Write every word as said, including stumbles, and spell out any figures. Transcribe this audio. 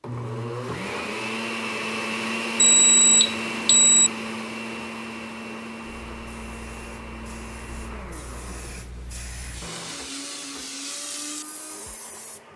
(no speech)